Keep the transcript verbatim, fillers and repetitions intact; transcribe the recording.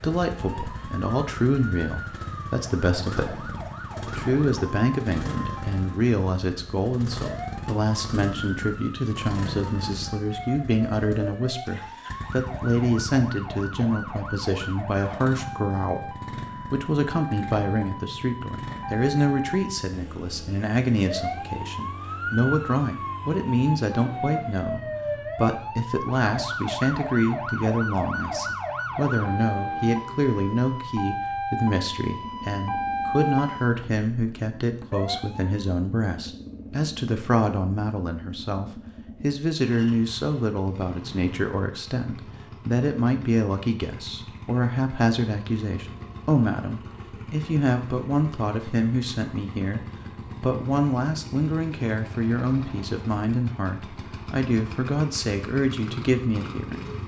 Delightful book, and all true and real. That's the best of it. True as the Bank of England, and real as its gold and silver. The last mentioned tribute to the charms of Missus Sliderskew being uttered in a whisper, that lady assented to the general proposition by a harsh growl, which was accompanied by a ring at the street door. "There is no retreat," said Nicholas, in an agony of supplication. "No withdrawing. What it means I don't quite know, but if it lasts we shan't agree together long, I see." Whether or no, he had clearly no key to the mystery, and could not hurt him who kept it close within his own breast. As to the fraud on Madeline herself, his visitor knew so little about its nature or extent, that it might be a lucky guess, or a haphazard accusation. "Oh, madam, if you have but one thought of him who sent me here, but one last lingering care for your own peace of mind and heart, I do, for God's sake, urge you to give me a hearing."